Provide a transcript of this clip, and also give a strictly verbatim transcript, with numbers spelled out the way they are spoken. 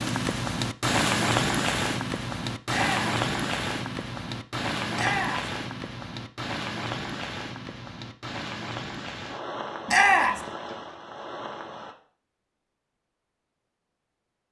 (no speech)